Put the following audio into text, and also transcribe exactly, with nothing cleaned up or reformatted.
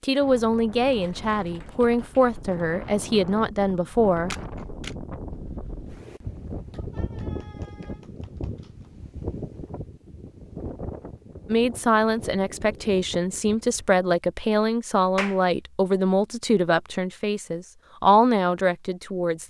Tito was only gay and chatty, pouring forth to her as he had not done before. Made silence and expectation seemed to spread like a paling, solemn light over the multitude of upturned faces, all now directed towards